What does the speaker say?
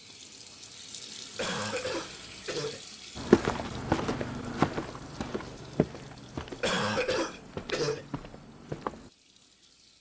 (no speech)